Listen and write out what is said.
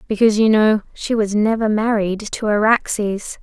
because, you know, she was never married to Araxes.